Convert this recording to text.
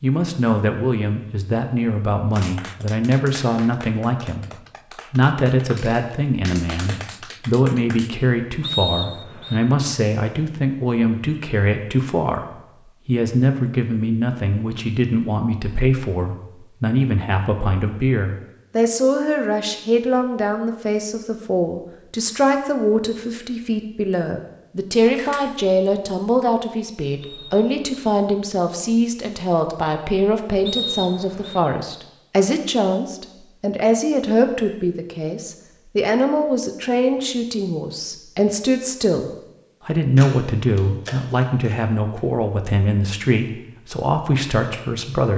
You must know that William is that near about money that I never saw nothing like him. Not that it's a bad thing in a man, though it may be carried too far, and I must say I do think William do carry it too far. He has never given me nothing which he didn't want me to pay for, not even half a pint of beer." They saw her rush headlong down the face of the fall, to strike the water 50 feet below. The terrified jailer tumbled out of his bed, only to find himself seized and held by a pair of painted sons of the forest. As it chanced, and as he had hoped would be the case, the animal was a trained shooting horse, and stood still. I didn't know what to do, not liking to have no quarrel with him in the street, so off we starts for his brother.